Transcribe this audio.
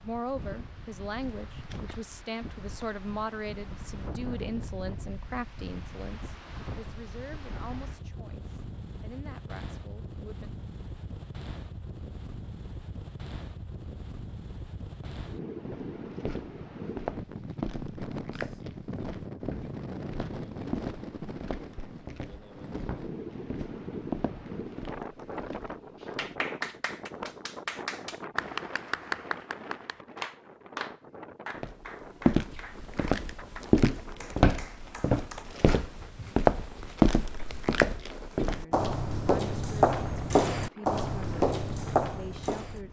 Moreover, his language, which was stamped with a sort of moderated, subdued insolence and crafty insolence, was reserved and almost choice; and in that rascal, who had been